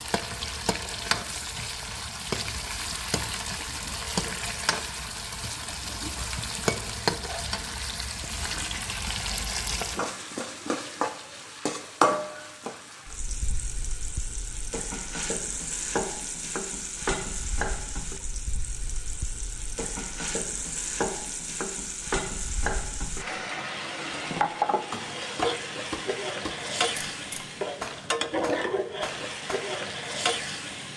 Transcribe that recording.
(no speech)